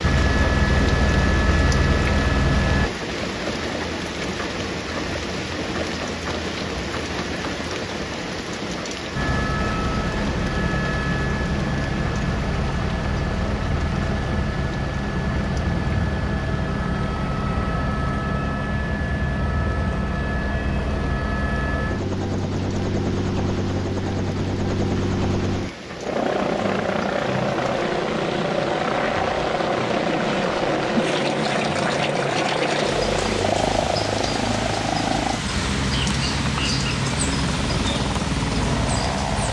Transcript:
(no speech)